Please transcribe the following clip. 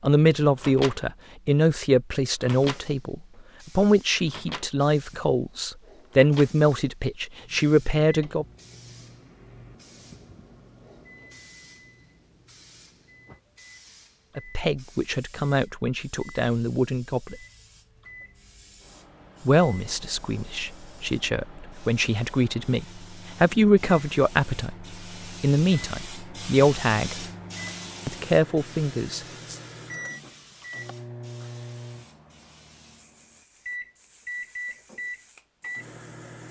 On the middle of the altar, Oenothea placed an old table, upon which she heaped live coals. Then with melted pitch she repaired a goblet. A peg which had come out when she took down the wooden goblet. "Well, Mr. Squeamish," she chirped, when she had greeted me, "have you recovered your appetite?" In the meantime, the old hag, with careful fingers,